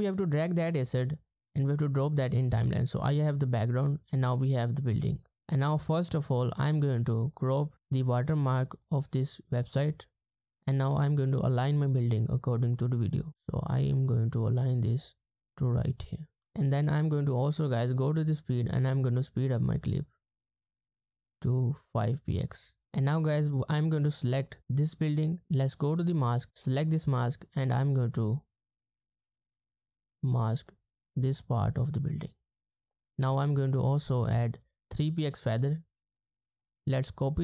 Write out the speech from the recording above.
We have to drag that asset and we have to drop that in timeline. So I have the background and now we have the building. And now first of all, I'm going to crop the watermark of this website. And now I'm going to align my building according to the video. So I am going to align this to right here. And then I'm going to also guys go to the speed and I'm going to speed up my clip to 5px. And now guys, I'm going to select this building. Let's go to the mask, select this mask, and I'm going to mask this part of the building. Now I'm going to also add 3px feather. Let's copy